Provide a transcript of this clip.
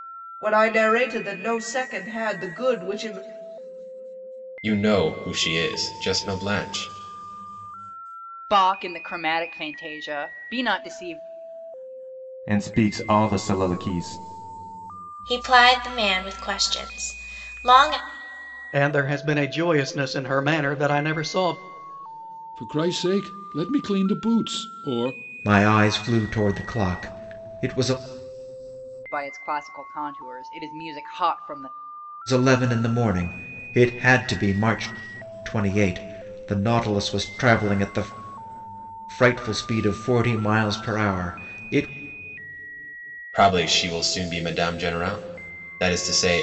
when I narrated that no second had the good which You know who she is, just no Blanche. Bach in the chromatic fantasia, be not deceived. And speaks all the soliloquies. He plied the man with questions. And there has been a joyousness in her manner that I never saw. For Christ's sake, let me clean the boots, or... My eyes flew toward the clock. It was By its classical contours, it is music hot from the... It was 11 in the morning. It had to be March 28. The Nautilus was traveling at the frightful speed of 40 miles per hour. Probably she will soon be Madame General. That is to say,